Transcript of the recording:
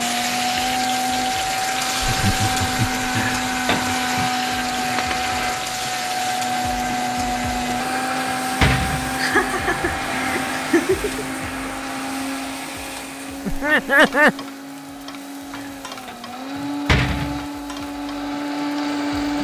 (no speech)